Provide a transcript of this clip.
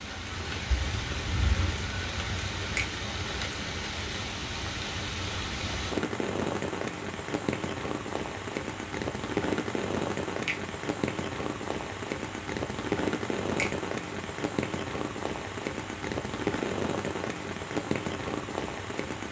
(no speech)